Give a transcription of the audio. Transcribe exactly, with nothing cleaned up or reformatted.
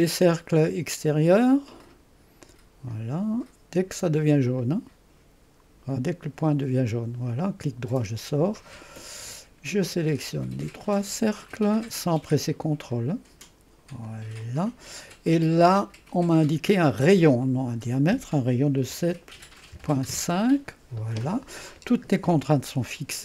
Les cercles extérieurs, voilà, dès que ça devient jaune, hein. Voilà, dès que le point devient jaune, voilà, clic droit, je sors, je sélectionne les trois cercles sans presser contrôle, voilà, et là on m'a indiqué un rayon, non un diamètre, un rayon de sept virgule cinq, voilà, toutes les contraintes sont fixées.